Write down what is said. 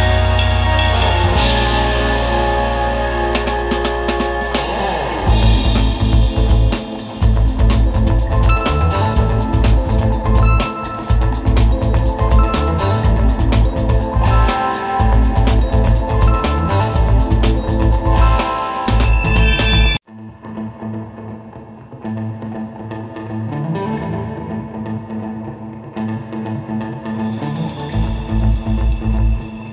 (no speech)